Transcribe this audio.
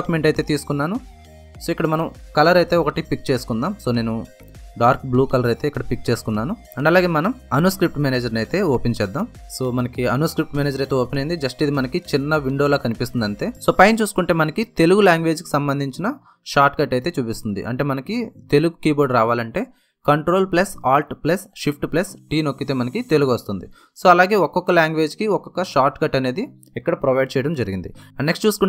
Document అయితే తీసుకున్నాను. So ఇక్కడ మనం కలర్ అయితే ఒకటి పిక్ చేసుకుందాం. సో నేను డార్క్ బ్లూ కలర్ అయితే ఇక్కడ పిక్ చేసుకున్నాను. అండ్ అలాగే మనం అనుస్క్రిప్ట్ మేనేజర్ని అయితే ఓపెన్ చేద్దాం. సో మనకి అనుస్క్రిప్ట్ మేనేజర్ అయితే ఓపెన్ అయింది. జస్ట్ ఇది మనకి చిన్న విండోలా కనిపిస్తుంది అంతే. సో పైన చూసుకుంటే మనకి తెలుగు లాంగ్వేజ్కి సంబంధించిన షార్ట్ కట్ అయితే చూపిస్తుంది. అంటే మనకి తెలుగు కీబోర్డ్ రావాలంటే Ctrl+Alt+Shift+T నొక్కితే మనకి తెలుగు వస్తుంది. సో అలాగే ఒక్కొక్క లాంగ్వేజ్కి ఒక్కొక్క షార్ట్ కట్ అనేది ఇక్కడ ప్రొవైడ్ చేయడం జరిగింది. అండ్ నెక్స్ట్ చూసుకుంటే